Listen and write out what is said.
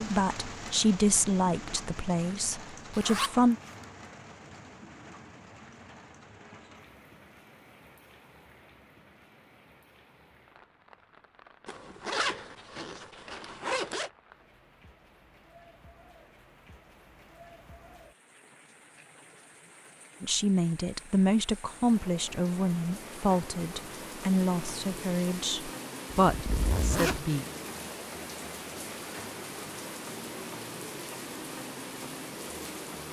that she disliked the place, which affronted she made it. The most accomplished of women faltered and lost her courage. But, said B,